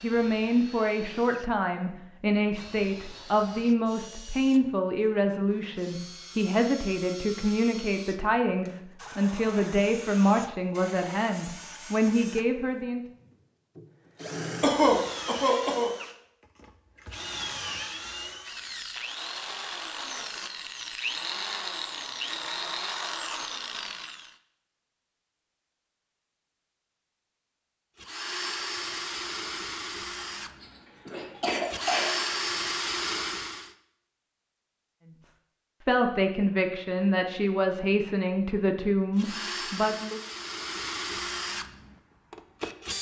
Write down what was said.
He remained for a short time in a state of the most painful irresolution. He hesitated to communicate the tidings until the day for marching was at hand, when he gave her the felt a conviction that she was hastening to the tomb, but